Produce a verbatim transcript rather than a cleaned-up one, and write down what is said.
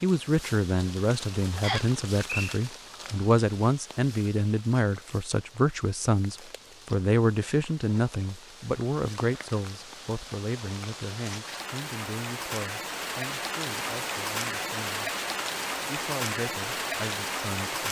He was richer than the rest of the inhabitants of that country, and was at once envied and admired for such virtuous sons, for they were deficient in nothing, but were of great souls, both for laboring with their hands and in doing with toil, and skilled also in understanding. Esau and Jacob, Isaac's sons,